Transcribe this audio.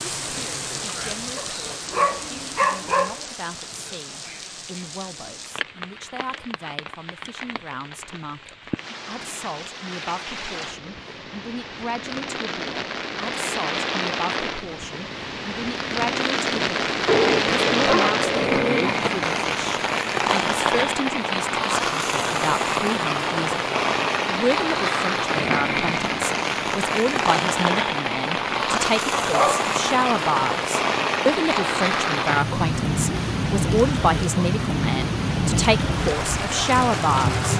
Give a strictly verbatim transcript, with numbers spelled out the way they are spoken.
knocked about at sea in wellboats, in which they are conveyed from the fishing grounds to market. Add salt in the above proportion and bring it gradually to a boil. Add salt in the above proportion and bring it gradually to a boil. This will announce the boiling of the fish, and it was first introduced to this country about three hundred years ago. The working of the French river Pontus was ordered by his medical man to take a course of shower baths. Working of the French river acquaintance was ordered by his medical man to take a course of shower baths.